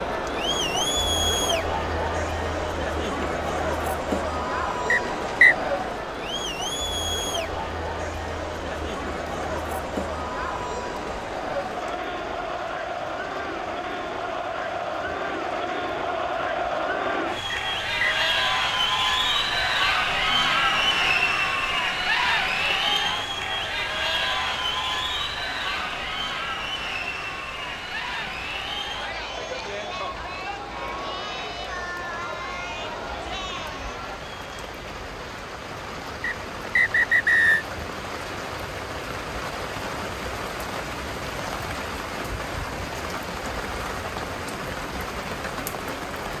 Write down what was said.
(no speech)